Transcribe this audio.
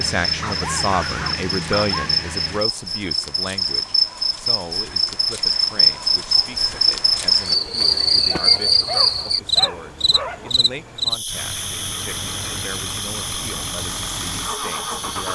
This action of a sovereign, a rebellion, is a gross abuse of language. So is the flippant phrase which speaks of it as an appeal to the arbitrary of the sword. In the late contest in Chicken, there was no appeal by the seceding states to the